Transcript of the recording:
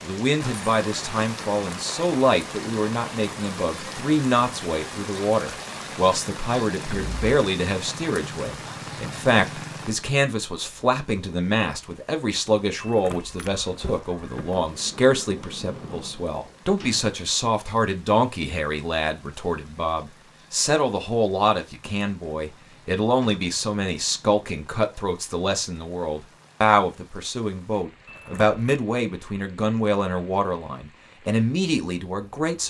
The wind had by this time fallen so light that we were not making above 3 knots way through the water, whilst the pirate appeared barely to have steerage way. In fact, his canvas was flapping to the mast with every sluggish roll which the vessel took over the long, scarcely perceptible swell. "Don't be such a soft-hearted donkey, Harry, lad," retorted Bob. "Settle the whole lot if you can, boy. It'll only be so many skulking cutthroats the less in the world." Bow of the pursuing boat, about midway between her gunwale and her waterline, and immediately to our great